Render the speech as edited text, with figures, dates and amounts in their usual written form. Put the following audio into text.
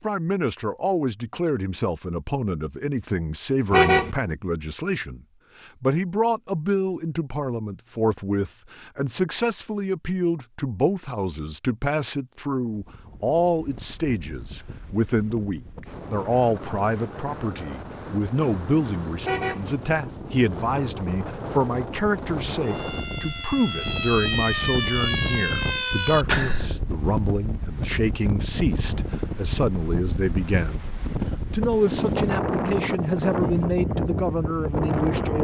Prime Minister always declared himself an opponent of anything savoring of panic legislation, but he brought a bill into Parliament forthwith and successfully appealed to both houses to pass it through all its stages within the week. They're all private property with no building restrictions attached. He advised me, for my character's sake, to prove it during my sojourn here. The darkness, the rumbling, and the shaking ceased as suddenly as they began. To know if such an application has ever been made to the governor of an English jail